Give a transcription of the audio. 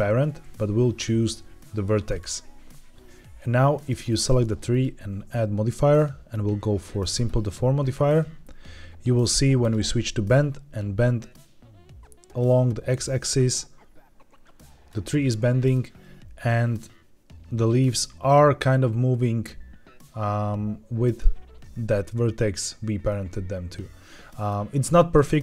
parent, but we'll choose the vertex. And now if you select the tree and add modifier, and we'll go for simple deform modifier, you will see when we switch to bend and bend along the x-axis, the tree is bending and the leaves are kind of moving with that vertex we parented them to. It's not perfect.